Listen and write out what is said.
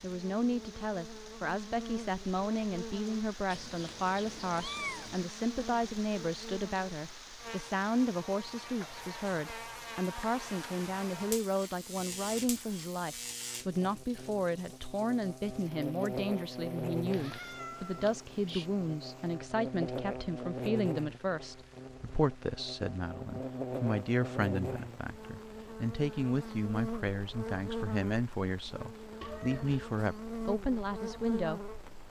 There was no need to tell it, for as Becky sat moaning and beating her breast on the fireless hearth, and the sympathizing neighbours stood about her, the sound of a horse's hoofs was heard, and the parson came down the hilly road like one riding for his life, but not before it had torn and bitten him more dangerously than he knew, for the dusk hid the wounds, and excitement kept him from feeling them at first. "Report this," said Madeline, "to my dear friend and benefactor, and taking with you my prayers and thanks for him and for yourself, leave me forever." Open the lattice window.